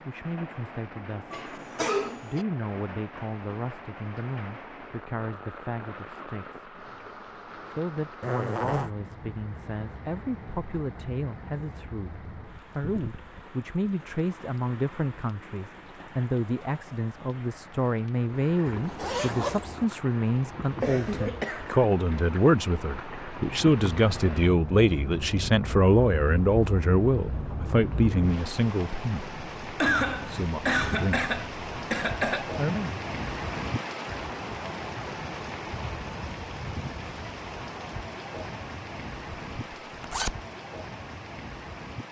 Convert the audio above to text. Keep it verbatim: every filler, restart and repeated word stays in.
which may be translated as, "Do you know what they call the rustic in the moon, who carries the faggot of sticks?" So that one generally speaking says, every popular tale has its root, a root which may be traced among different countries, and though the accidents of the story may vary, yet the substance remains unaltered. Called and had words with her, which so disgusted the old lady that she sent for a lawyer and altered her will, without leaving me a single penny. So much for drink.